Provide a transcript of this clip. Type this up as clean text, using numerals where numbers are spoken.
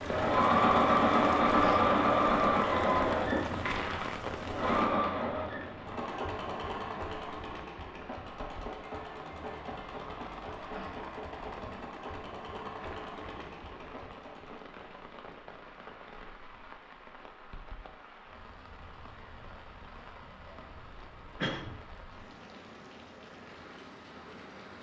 (no speech)